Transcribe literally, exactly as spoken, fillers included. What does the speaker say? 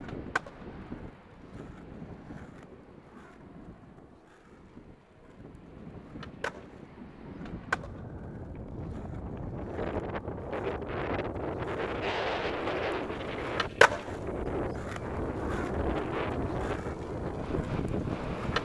(no speech)